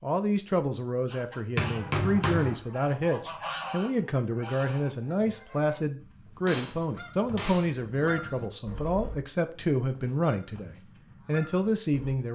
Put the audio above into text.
All these troubles arose after he had made 3 journeys without a hitch, and we had come to regard him as a nice, placid, gritty pony. Some of the ponies are very troublesome, but all except 2 have been running today, and until this evening there